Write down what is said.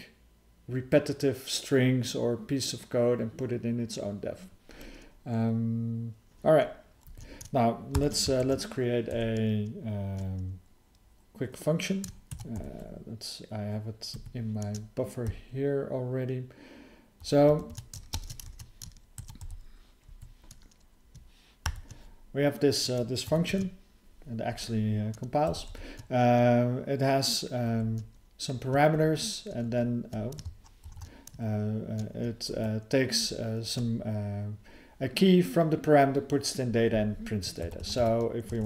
repetitive strings or piece of code and put it in its own dev. All right, now let's create a quick function. I have it in my buffer here already. So we have this this function, and it actually compiles. It has some parameters, and then it takes a key from the parameter, puts it in data, and prints data. So if we